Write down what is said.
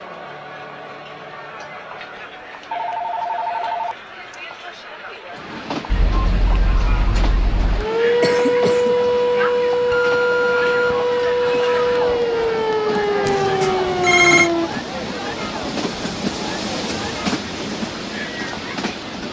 (no speech)